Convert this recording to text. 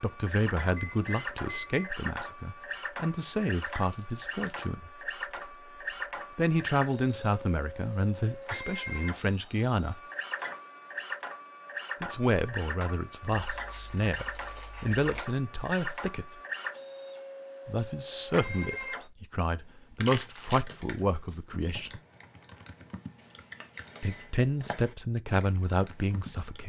Dr. Weber had the good luck to escape the massacre and to save part of his fortune. Then he traveled in South America, and especially in French Guiana. Its web, or rather its vast snare, envelops an entire thicket. "That is certainly," he cried, "the most frightful work of the creation. Take 10 steps in the cabin without being suffocated.